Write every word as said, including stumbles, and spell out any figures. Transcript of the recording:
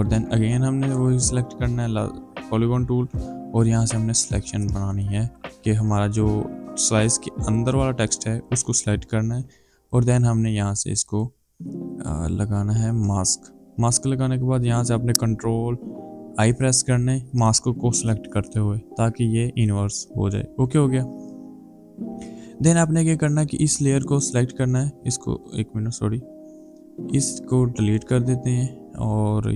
और then again हमने वही सिलेक्ट करना है पॉलीगॉन टूल और यहाँ से हमने सिलेक्शन बनानी है कि हमारा जो स्लाइस के अंदर वाला टेक्स्ट है उसको सिलेक्ट करना है और देन हमने यहाँ से इसको आ, लगाना है मास्क। मास्क लगाने के बाद यहाँ से आपने कंट्रोल आई प्रेस करना है मास्क को सिलेक्ट करते हुए ताकि ये इन्वर्स हो जाए। ओके हो गया। देन आपने क्या करना है कि इस लेयर को सिलेक्ट करना है, इसको एक मिनट सॉरी इसको डिलीट कर देते हैं और